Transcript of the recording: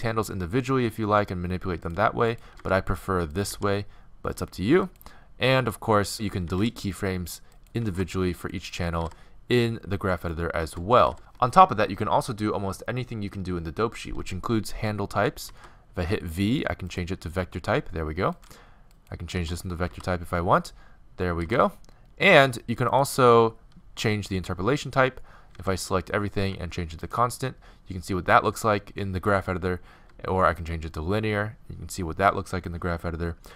handles individually if you like and manipulate them that way, but I prefer this way, but it's up to you. And of course, you can delete keyframes individually for each channel in the graph editor as well. On top of that, you can also do almost anything you can do in the dope sheet, which includes handle types. If I hit V, I can change it to vector type. There we go. I can change this into vector type if I want. There we go. And you can also change the interpolation type. If I select everything and change it to constant, you can see what that looks like in the graph editor, or I can change it to linear. You can see what that looks like in the graph editor.